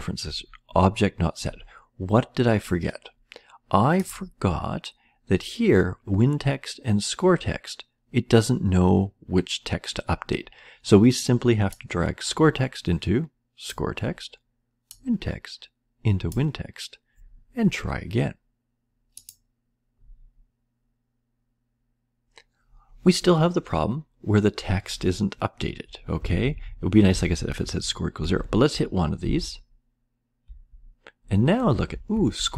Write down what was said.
parenthesis, object not set. What did I forget? I forgot that here, WinText and ScoreText, it doesn't know which text to update. So we simply have to drag ScoreText into ScoreText, WinText into WinText, and try again. We still have the problem where the text isn't updated, okay? It would be nice, like I said, if it said score equals 0. But let's hit one of these. And now look at, ooh, score